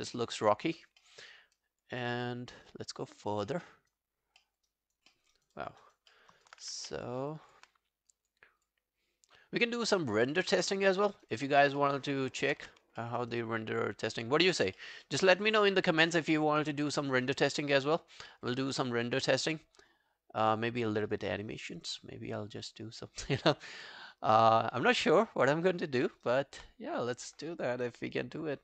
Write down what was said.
This looks rocky. And let's go further. Wow. So we can do some render testing as well. If you guys wanted to check how they render testing, what do you say? Just let me know in the comments if you wanted to do some render testing as well. We'll do some render testing. Maybe a little bit of animations. Maybe I'll just do something, I'm not sure what I'm going to do, but yeah, let's do that if we can do it.